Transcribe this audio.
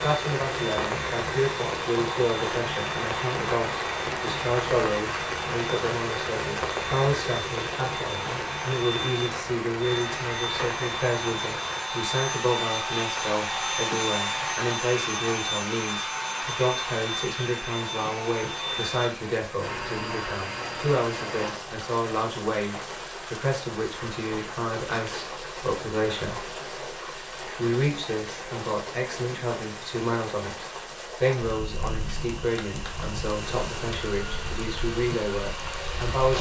kasvivakiainen tai glykogeoldepression kan nästan vara hos klarskålare vilka behandlingsvägar kallskaffning ätlägen and it would easy to see the radius negative surface presbyter recyclable biochemical everywhere and in places Greentown means the dogs carrying 600 pounds while away besides the depot 200 pounds 2 hours of this and saw larger waves the crest of which continued hard ice up the glacier. We reached this and got excellent travelling for 2 miles on it, then rose on a steep gradient and so topped the pressure ridge to do relay work. Camp hours